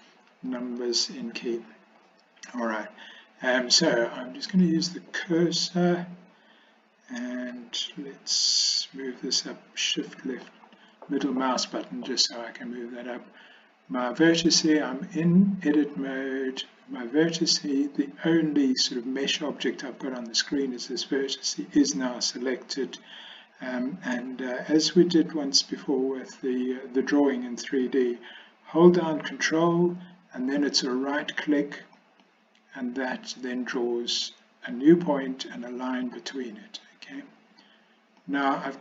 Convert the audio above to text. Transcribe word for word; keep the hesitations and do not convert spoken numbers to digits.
numbers in keep. Alright, um, so I'm just going to use the cursor and let's move this up, shift left middle mouse button just so I can move that up. My vertex here, I'm in edit mode. My vertex here, the only sort of mesh object I've got on the screen is this vertex is now selected. Um, and uh, as we did once before with the, uh, the drawing in three D, hold down Control and then it's a right click, and that then draws a new point and a line between it. Okay. Now I've